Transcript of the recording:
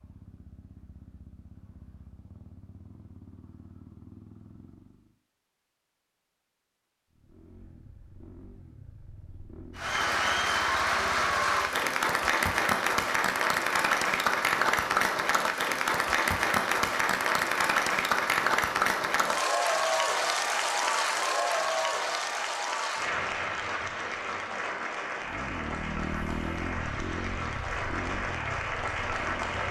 (no speech)